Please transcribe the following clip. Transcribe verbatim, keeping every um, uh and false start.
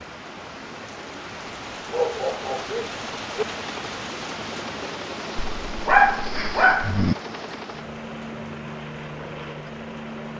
(no speech)